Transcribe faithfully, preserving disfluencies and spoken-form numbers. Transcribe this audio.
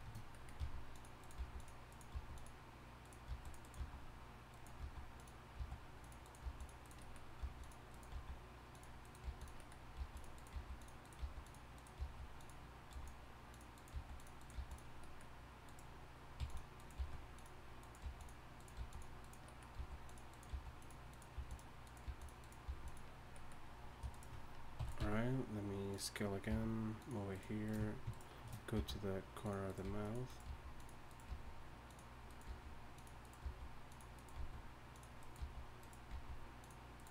Let me scale again, over here, go to the corner of the mouth.